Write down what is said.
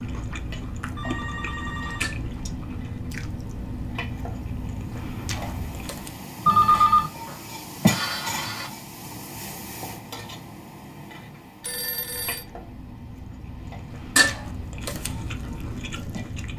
(no speech)